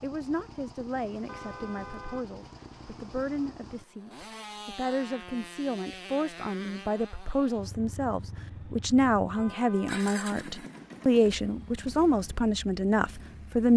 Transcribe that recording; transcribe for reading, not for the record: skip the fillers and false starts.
It was not his delay in accepting my proposal, but the burden of deceit, the fetters of concealment forced on me by the proposals themselves, which now hung heavy on my heart. Humiliation, which was almost punishment enough, for the